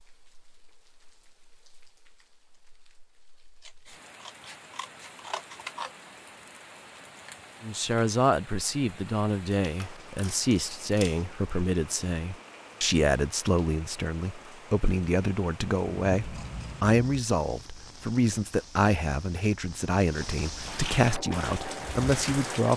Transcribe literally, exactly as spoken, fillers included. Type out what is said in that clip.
And Scheherazade perceived the dawn of day, and ceased saying her permitted say. She added slowly and sternly, opening the other door to go away. I am resolved, for reasons that I have and hatreds that I entertain, to cast you out, unless you withdraw